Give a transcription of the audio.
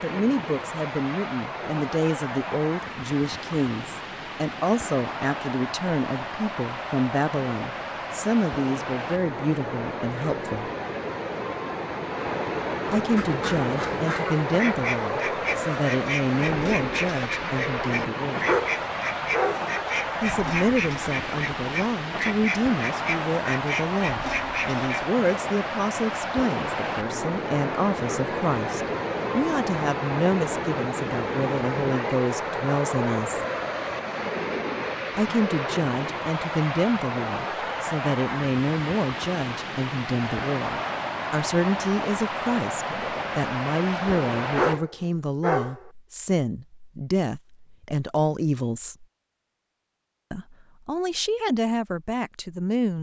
But many books had been written in the days of the old Jewish kings, and also after the return of the people from Babylon. Some of these were very beautiful and helpful. I came to judge and to condemn the world, so that it may no more judge and condemn the world. He submitted himself under the law to redeem us who were under the law. In these words, the apostle explains the person and office of Christ. We ought to have no misgivings about whether the Holy Ghost dwells in us. I came to judge and to condemn the world, so that it may no more judge and condemn the world. Our certainty is of Christ, that mighty hero who overcame the law, sin, death, and all evils. Only she had to have her back to the moon